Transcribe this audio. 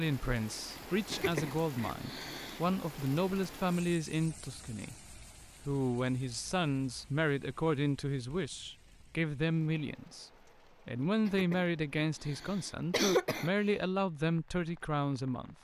prince, rich as a gold mine, one of the noblest families in Tuscany, who, when his sons married according to his wish, gave them millions, and when they married against his consent, merely allowed them 30 crowns a month.